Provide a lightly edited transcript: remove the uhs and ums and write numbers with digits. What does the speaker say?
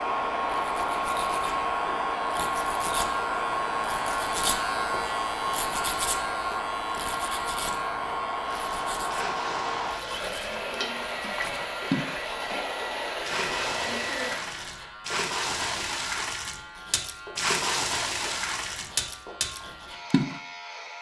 (no speech)